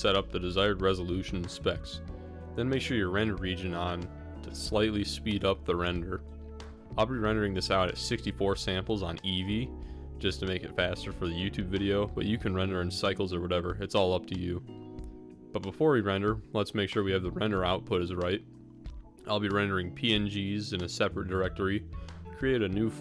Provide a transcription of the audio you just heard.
set up the desired resolution and specs. Then make sure your render region on to slightly speed up the render. I'll be rendering this out at 64 samples on Eevee just to make it faster for the YouTube video, but you can render in cycles or whatever, it's all up to you. But before we render, let's make sure we have the render output is right. I'll be rendering PNGs in a separate directory, create a new